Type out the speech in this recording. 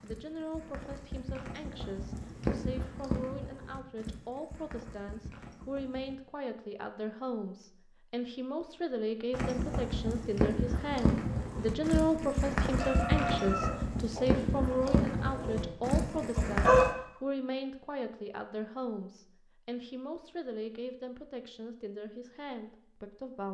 The general professed himself anxious to save from ruin and outrage all Protestants who remained quietly at their homes, and he most readily gave them protection under his hand. The general professed himself anxious to save from ruin and outrage all Protestants who remained quietly at their homes, and he most readily gave them protection under his hand. Pact of Bauman.